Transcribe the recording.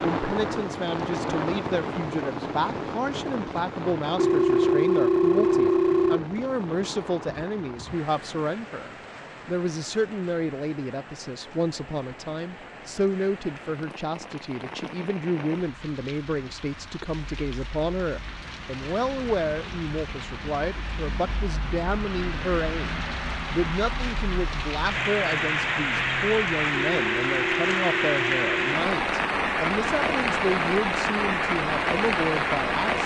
penitence manages to lead their fugitives back, harsh and implacable masters restrain their cruelty, and we are merciful to enemies who have surrendered. There was a certain married lady at Ephesus, once upon a time, so noted for her chastity that she even drew women from the neighboring states to come to gaze upon her. "I'm well aware," Eumolpus replied, "her butt was damning her aim. But nothing can look blacker against these poor young men when they're cutting off their hair at night. And this happens they would seem to have come aboard by